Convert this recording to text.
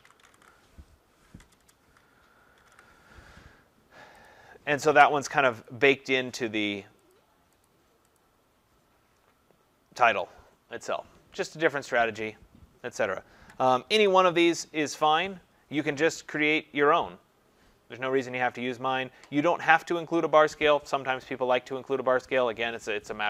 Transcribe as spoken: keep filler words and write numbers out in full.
And so that one's kind of baked into the title itself. Just a different strategy, et cetera. Um, any one of these is fine. You can just create your own. There's no reason you have to use mine. You don't have to include a bar scale. Sometimes people like to include a bar scale. Again, it's a, it's a matter